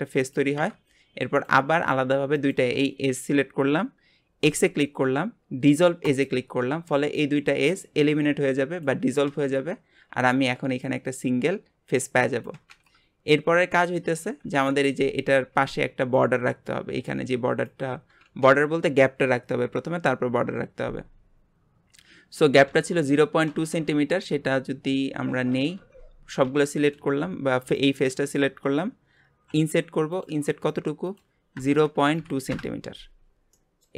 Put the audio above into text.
একটা ফেস তৈরি হয়। এরপর আবার আলাদাভাবে দুইটা এই এজ সিলেক্ট করলাম, এক্সে ক্লিক করলাম, ডিজলভ এজে ক্লিক করলাম, ফলে এই দুইটা এজ এলিমিনেট হয়ে যাবে বা ডিজলভ হয়ে যাবে, আর আমি এখন এখানে একটা সিঙ্গেল ফেস পেয়ে যাব। এরপরের কাজ হইতেছে যে আমাদের এই যে এটার পাশে একটা বর্ডার রাখতে হবে, এখানে যে বর্ডার বলতে গ্যাপটা রাখতে হবে প্রথমে, তারপর বর্ডার রাখতে হবে। সো গ্যাপটা ছিল 0.2 সেন্টিমিটার, সেটা যদি আমরা নেই, সবগুলো সিলেক্ট করলাম বা এই ফেসটা সিলেক্ট করলাম, ইনসেট করব, ইনসেট কতটুকু 0.2 সেন্টিমিটার।